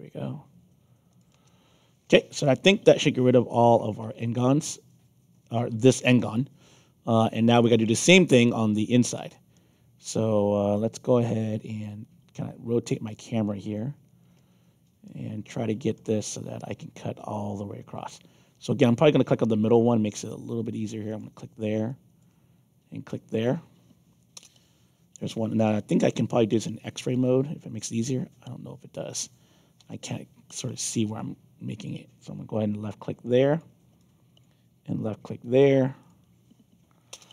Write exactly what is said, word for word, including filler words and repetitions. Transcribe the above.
we go. Okay, so I think that should get rid of all of our n-gons, or this n-gon. Uh, and now we got to do the same thing on the inside. So uh, let's go ahead and kind of rotate my camera here and try to get this so that I can cut all the way across. So again, I'm probably going to click on the middle one. Makes it a little bit easier here. I'm going to click there and click there. There's one. Now, I think I can probably do this in X-ray mode if it makes it easier. I don't know if it does. I can't sort of see where I'm making it. So I'm going to go ahead and left-click there and left-click there.